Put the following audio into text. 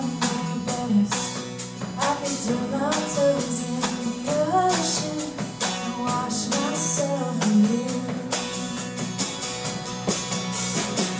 (no speech)